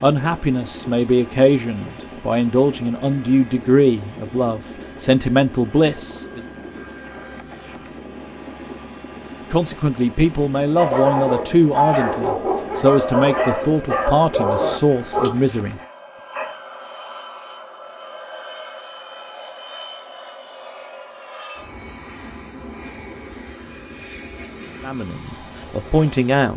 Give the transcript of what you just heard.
Unhappiness may be occasioned by indulging an undue degree of love. Sentimental bliss. Consequently, people may love one another too ardently, so as to make the thought of parting a source of misery. Of pointing out